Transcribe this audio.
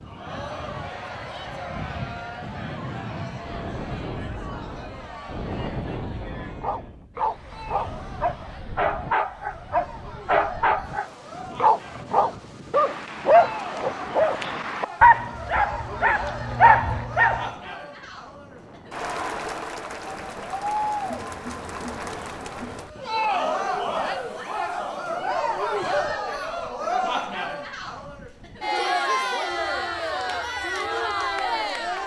(no speech)